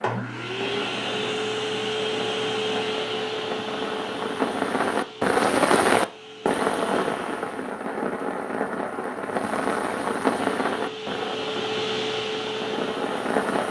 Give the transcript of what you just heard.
(no speech)